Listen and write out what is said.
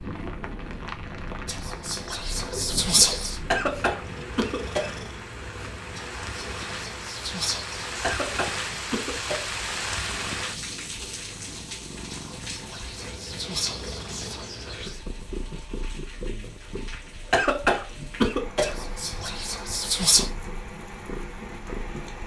(no speech)